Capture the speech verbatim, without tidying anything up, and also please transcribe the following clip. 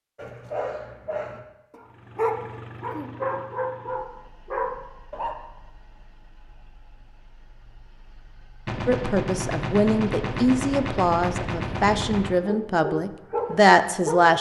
Purpose of winning the easy applause of a fashion-driven public. That's his last